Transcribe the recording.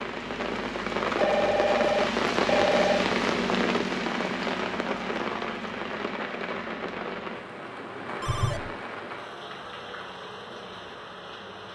(no speech)